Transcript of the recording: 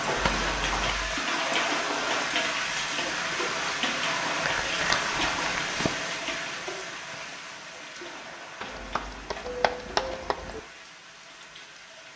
(no speech)